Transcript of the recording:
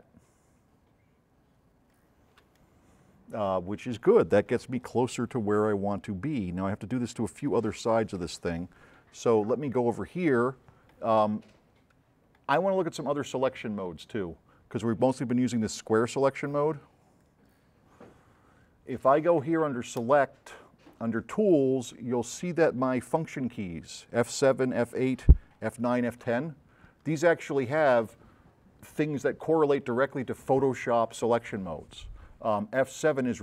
which is good. That gets me closer to where I want to be. Now I have to do this to a few other sides of this thing. So let me go over here. I want to look at some other selection modes too, because we've mostly been using this square selection mode. If I go here under Select, under Tools, you'll see that my function keys, F7, F8, F9, F10, these actually have things that correlate directly to Photoshop selection modes. F7 is